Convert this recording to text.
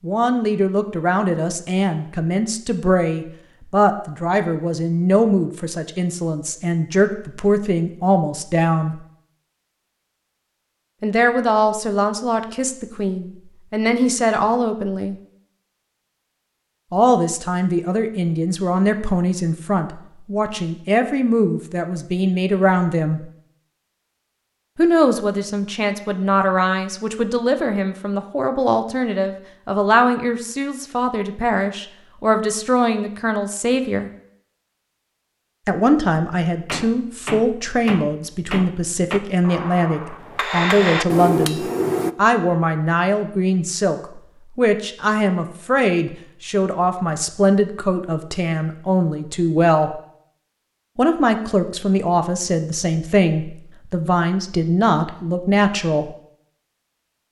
One leader looked around at us and commenced to bray, but the driver was in no mood for such insolence and jerked the poor thing almost down. And therewithal Sir Launcelot kissed the queen, and then he said all openly, All this time the other Indians were on their ponies in front, watching every move that was being made around them. Who knows whether some chance would not arise which would deliver him from the horrible alternative of allowing Ursule's father to perish, or of destroying the colonel's savior. At one time I had 2 full trainloads between the Pacific and the Atlantic, on their way to London. I wore my Nile green silk, which I am afraid showed off my splendid coat of tan only too well. One of my clerks from the office said the same thing. The vines did not look natural.